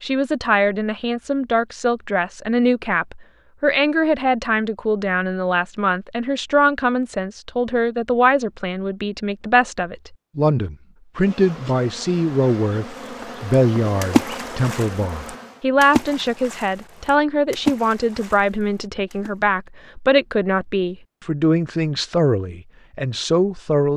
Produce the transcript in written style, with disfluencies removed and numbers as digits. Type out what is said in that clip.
She was attired in a handsome dark silk dress and a new cap. Her anger had had time to cool down in the last month, and her strong common sense told her that the wiser plan would be to make the best of it. London. Printed by C. Roworth, Belliard, Temple Bar. He laughed and shook his head, telling her that she wanted to bribe him into taking her back, but it could not be. For doing things thoroughly, and so thoroughly